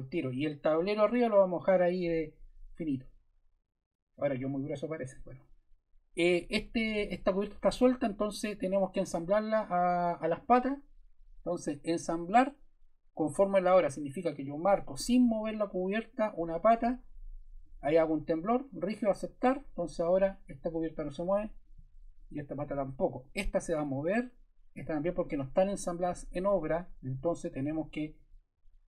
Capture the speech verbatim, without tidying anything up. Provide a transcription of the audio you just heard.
tiro. Y el tablero arriba lo vamos a dejar ahí de finito. Ahora quedó muy grueso parece. Bueno. Eh, este, esta cubierta está suelta, entonces tenemos que ensamblarla a, a las patas. Entonces ensamblar conforme a la hora significa que yo marco sin mover la cubierta una pata. Ahí hago un temblor, rígido, aceptar. Entonces ahora esta cubierta no se mueve y esta pata tampoco. Esta se va a mover, esta también, porque no están ensambladas en obra. Entonces tenemos que